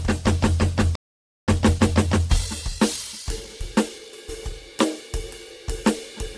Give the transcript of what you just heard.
(no speech)